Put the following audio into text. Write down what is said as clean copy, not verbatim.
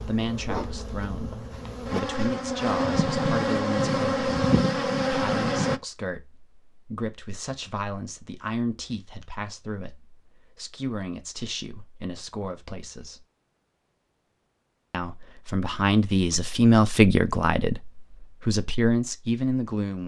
The man-trap was thrown, and between its jaws was part of a woman's clothing, a patterned silk skirt, gripped with such violence that the iron teeth had passed through it, skewering its tissue in a score of places. Now, from behind these a female figure glided, whose appearance, even in the gloom,